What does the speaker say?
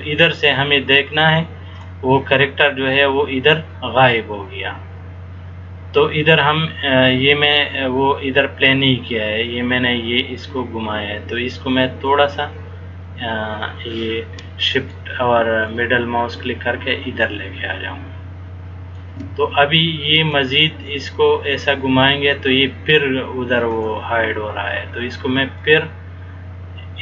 इधर से हमें देखना है वो कैरेक्टर जो है वो इधर गायब हो गया। तो इधर हम ये मैं वो इधर प्ले नहीं किया है, ये मैंने ये इसको घुमाया है। तो इसको मैं थोड़ा सा ये शिफ्ट और मिडल माउस क्लिक करके इधर लेके आ जाऊँ। तो अभी ये मज़ीद इसको ऐसा घुमाएंगे तो ये फिर उधर वो हाइड हो रहा है। तो इसको मैं फिर